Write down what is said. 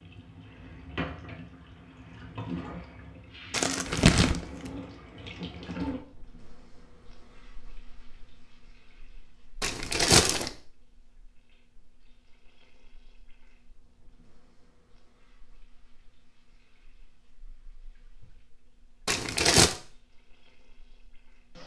(no speech)